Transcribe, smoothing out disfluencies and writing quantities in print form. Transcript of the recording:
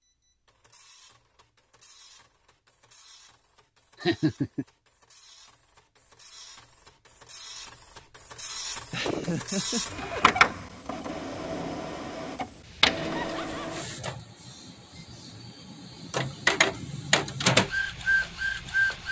(no speech)